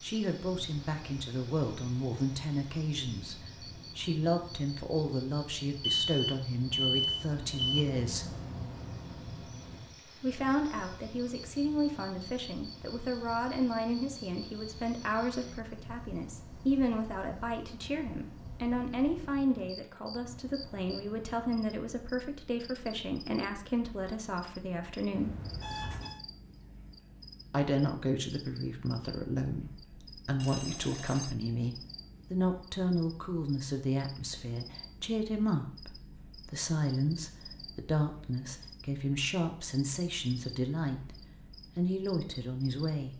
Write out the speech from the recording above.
She had brought him back into the world on more than 10 occasions. She loved him for all the love she had bestowed on him during 30 years. We found out that he was exceedingly fond of fishing, that with a rod and line in his hand he would spend hours of perfect happiness, even without a bite to cheer him. And on any fine day that called us to the plain, we would tell him that it was a perfect day for fishing and ask him to let us off for the afternoon. I dare not go to the bereaved mother alone, and want you to accompany me. The nocturnal coolness of the atmosphere cheered him up. The silence, the darkness, gave him sharp sensations of delight, and he loitered on his way.